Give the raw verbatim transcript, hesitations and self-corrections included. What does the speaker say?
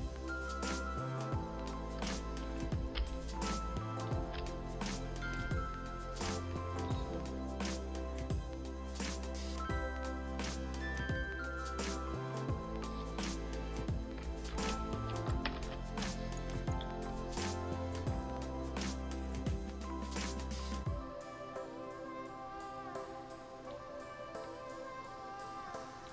(no speech)